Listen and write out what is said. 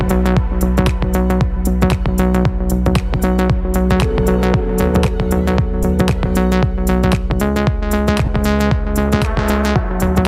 (no speech)